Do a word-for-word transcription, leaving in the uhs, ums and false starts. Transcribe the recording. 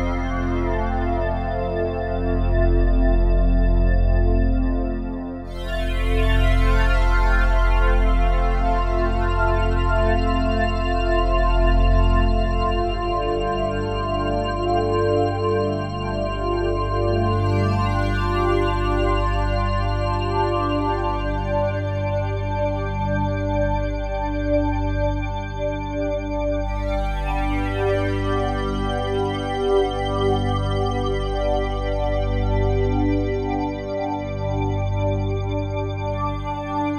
(no speech)